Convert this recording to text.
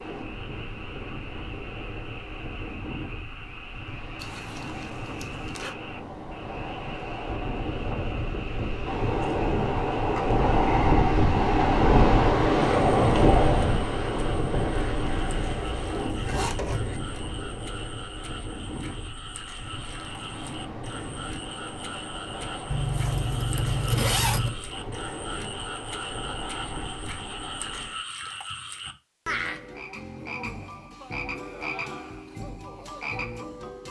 (no speech)